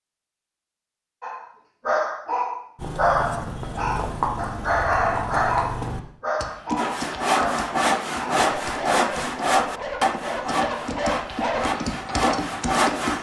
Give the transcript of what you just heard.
(no speech)